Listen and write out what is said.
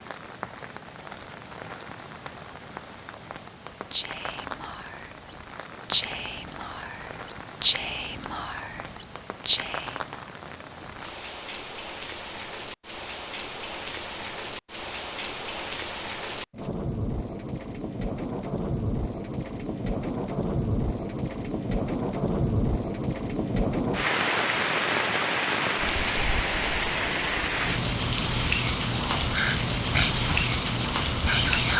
J Mars, J Mars, J Mars, J